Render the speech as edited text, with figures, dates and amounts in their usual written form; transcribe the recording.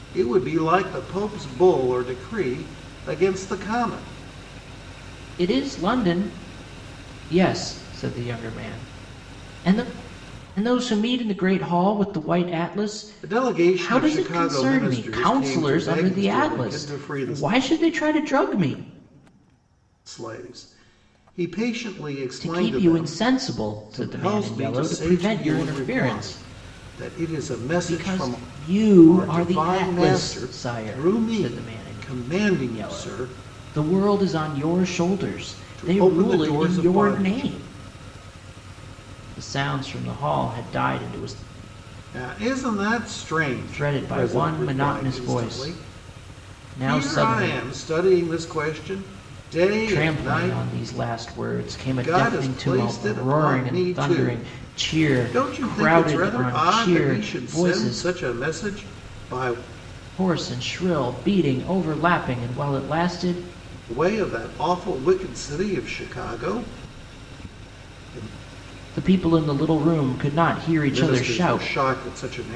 It would be like the Pope's bull or decree against the comet. It is London. Yes, said the younger man. And those who meet in the Great Hall with the white atlas? The delegation How does it concern me? Counselors under the atlas. Why should they try to drug me? Slaves. He patiently explained to keep you insensible, said the man in yellow, to prevent your interference. That it is a message because from you are the atlas, sire, through me, said the man in commanding you, sir. The world is on your shoulders. They rule it in your name. The sounds from the hall had died into a... Now, isn't that strange? Threaded by one monotonous voice. Now suddenly, I am studying this question day and night. On these last words came a deafening tumult, roaring and thundering, cheer, don't you think it's rather odd that he should send such a message by hoarse and shrill, beating, overlapping, and while it lasted, the way of that awful, wicked city of Chicago? The people in the little room could not hear each other shout. Shocked at such an